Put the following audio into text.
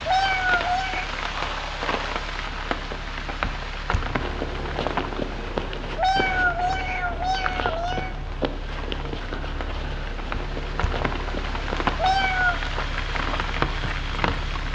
(no speech)